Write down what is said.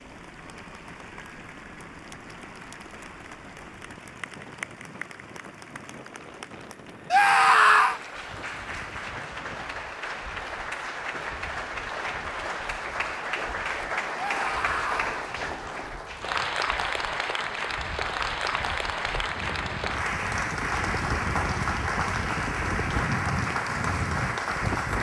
(no speech)